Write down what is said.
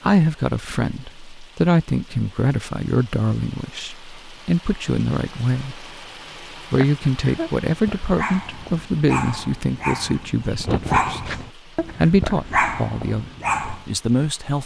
I have got a friend that I think can gratify your darling wish and put you in the right way, where you can take whatever department of the business you think will suit you best at first, and be taught all the others. Is the most healthy